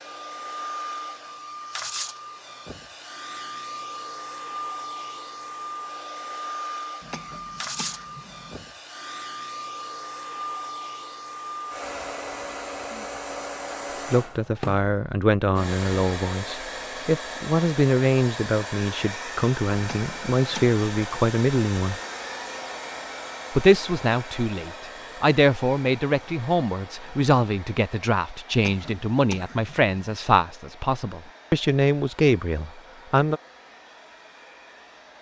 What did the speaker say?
looked at the fire and went on in a low voice. If what has been arranged about me should come to anything, my sphere will be quite a middling one. But this was now too late. I therefore made directly homewards, resolving to get the draft changed into money at my friend's as fast as possible. Christian name was Gabriel, and